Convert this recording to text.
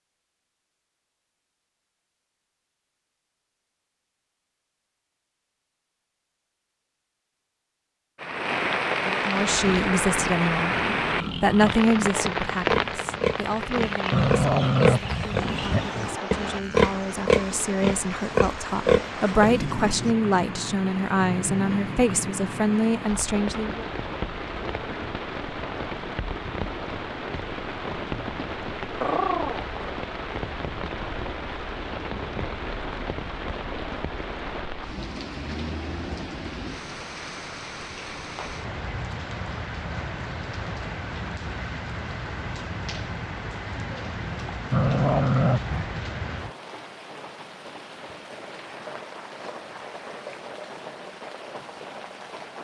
How she resisted anyone, that nothing existed but happiness. They all three of them were experienced happiness, which usually follows after a serious and heartfelt talk. A bright, questioning light shone in her eyes, and on her face was a friendly and strangely